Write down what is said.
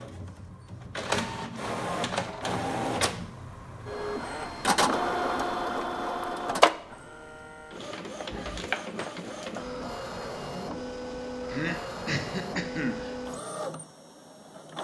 (no speech)